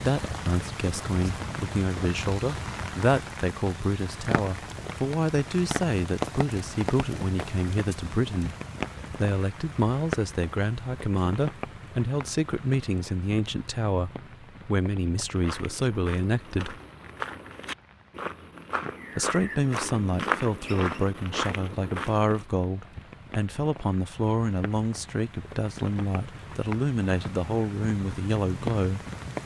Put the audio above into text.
That answered Gascoigne, looking over his shoulder. That they call Brutus Tower, for why they do say that Brutus he built it when he came hither to Britain. They elected Miles as their Grand High Commander, and held secret meetings in the ancient tower, where many mysteries were soberly enacted. A straight beam of sunlight fell through a broken shutter like a bar of gold, and fell upon the floor in a long streak of dazzling light that illuminated the whole room with a yellow glow.